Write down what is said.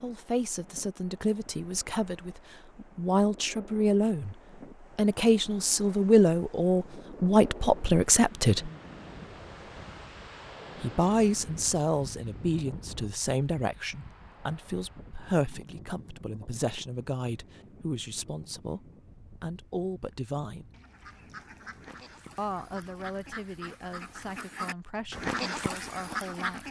The whole face of the southern declivity was covered with wild shrubbery alone, an occasional silver willow or white poplar excepted. He buys and sells in obedience to the same direction, and feels perfectly comfortable in the possession of a guide who is responsible and all but divine. Awe of the relativity of psychical impression controls our whole life.